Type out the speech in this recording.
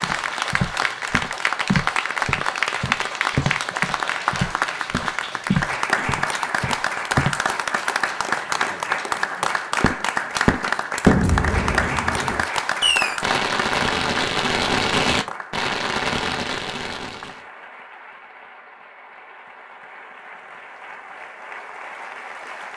(no speech)